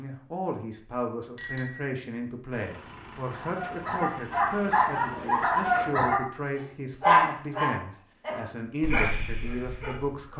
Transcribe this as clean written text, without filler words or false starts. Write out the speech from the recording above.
all his powers of penetration into play, for such a corpet's first attitude as surely betrays his form of defense, as an index reveals the book's